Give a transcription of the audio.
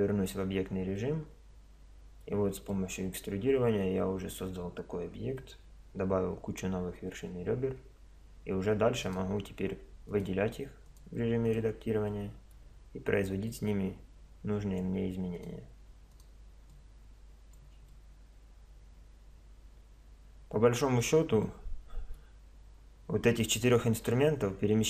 Вернусь в объектный режим. И вот с помощью экструдирования я уже создал такой объект, добавил кучу новых вершин и ребер. И уже дальше могу теперь выделять их в режиме редактирования и производить с ними нужные мне изменения. По большому счету, вот этих 4 инструментов перемещения